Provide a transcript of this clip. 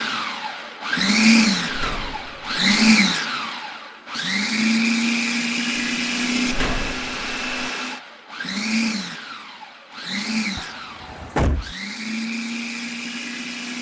(no speech)